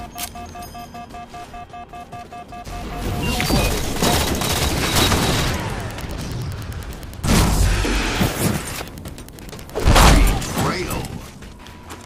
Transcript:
(no speech)